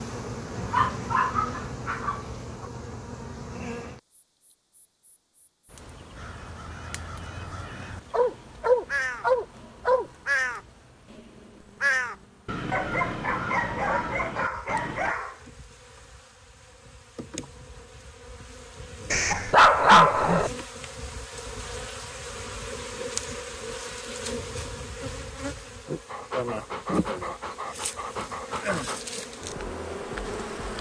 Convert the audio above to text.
(no speech)